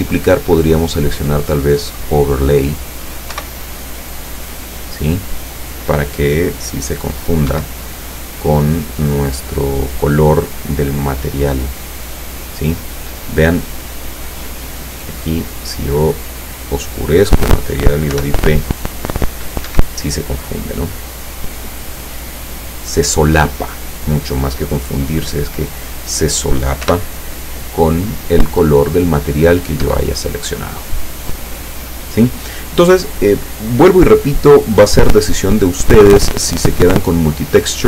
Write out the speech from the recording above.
multiplicar podríamos seleccionar tal vez overlay, ¿sí? Para que si se confunda con nuestro color del material, ¿sí? Vean aquí, si yo oscurezco el material y doy P, sí se confunde, ¿no? Se solapa, mucho más que confundirse, es que se solapa con el color del material que yo haya seleccionado, ¿sí? Entonces, vuelvo y repito, va a ser decisión de ustedes si se quedan con multitexture